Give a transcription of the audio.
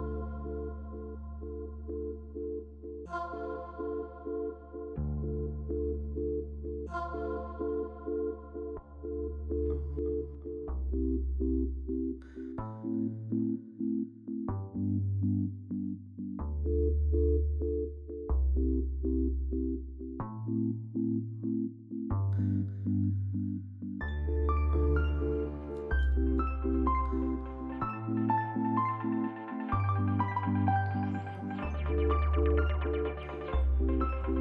(no speech)